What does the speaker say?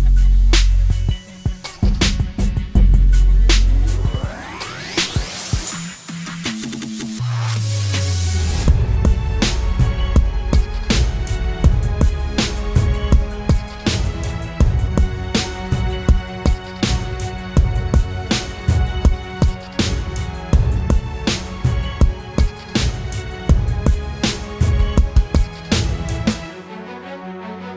(no speech)